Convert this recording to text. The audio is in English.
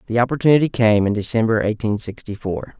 The opportunity came in December 1864.